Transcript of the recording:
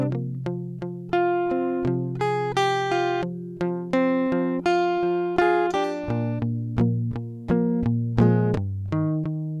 (no speech)